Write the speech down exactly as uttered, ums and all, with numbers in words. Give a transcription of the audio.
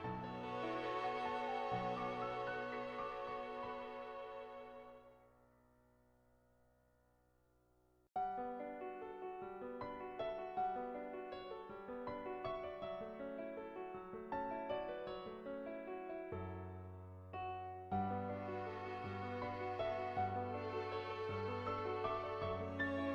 (no speech)